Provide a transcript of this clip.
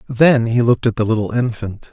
Then he looked at the little infant.